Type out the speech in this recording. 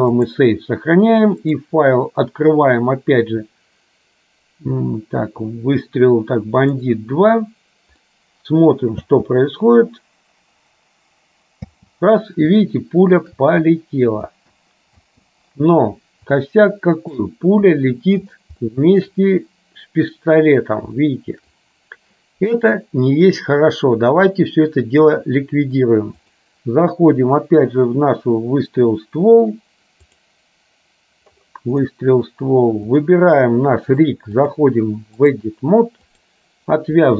Мы сейв сохраняем и файл открываем опять же. Так, выстрел, так, бандит 2. Смотрим, что происходит. Раз, и видите, пуля полетела. Но косяк какой? Пуля летит вместе с пистолетом. Видите? Это не есть хорошо. Давайте все это дело ликвидируем. Заходим опять же в нашу выстрел ствол. Выстрел ствол. Выбираем наш риг. Заходим в Edit Mode. Отвязываем.